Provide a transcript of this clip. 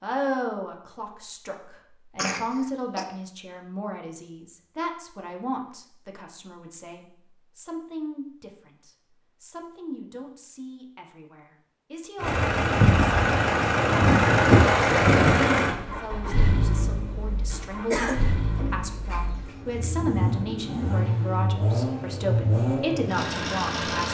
Oh, a clock struck, and Fong settled back in his chair more at his ease. That's what I want, the customer would say. Something different. Something you don't see everywhere. Is he all right? Fellows that use a silk cord to strangle you? Asked Fong, who had some imagination regarding garages burst open. It did not take long to ask